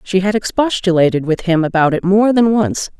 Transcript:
She had expostulated with him about it more than once,